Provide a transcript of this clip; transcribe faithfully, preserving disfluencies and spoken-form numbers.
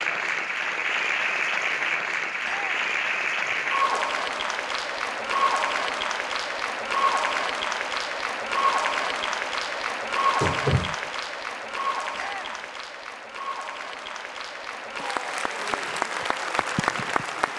(no speech)